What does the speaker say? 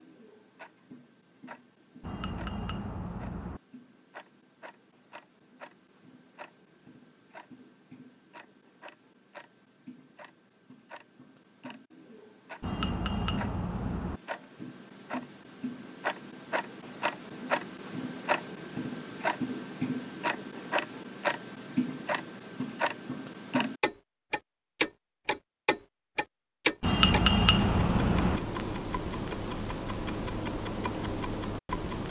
(no speech)